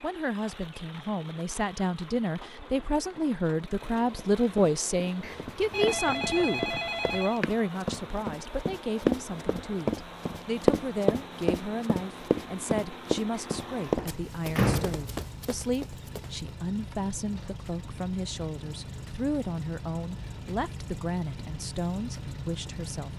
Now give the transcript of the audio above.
When her husband came home and they sat down to dinner, they presently heard the crab's little voice saying, "Give me some too." They were all very much surprised, but they gave him something to eat. They took her there, gave her a knife, and said she must scrape at the iron stove. Asleep, she unfastened the cloak from his shoulders, threw it on her own, left the granite and stones, and wished herself